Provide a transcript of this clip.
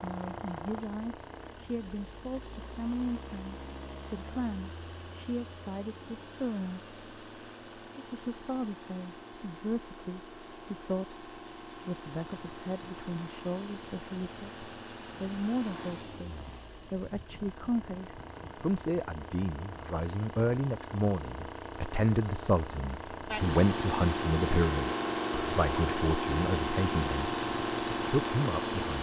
while in his eyes she had been false to family and friends, to the clan she had sided with villains. What would her father say? Vertically, he thought, with the back of his head between his shoulders as he looked up. They were more than vertical, they were actually concave. Humse ad-Din, rising early next morning, attended the Sultan, who went to hunt near the pyramids. By good fortune overtaking him, took him up behind